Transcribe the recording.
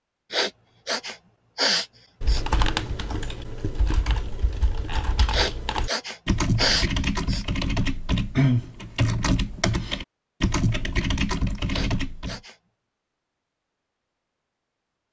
(no speech)